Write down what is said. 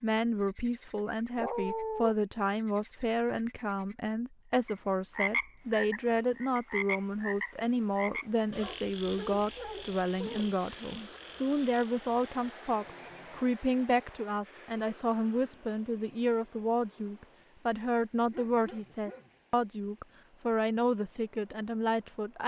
Men were peaceful and happy, for the time was fair and calm, and, as aforesaid, they dreaded not the Roman host any more than if they were gods dwelling in godhood. Soon therewithal comes Fox, creeping back to us, and I saw him whisper into the ear of the War Duke, but heard not the word he said. War Duke, for I know the thicket and am Lightfoot,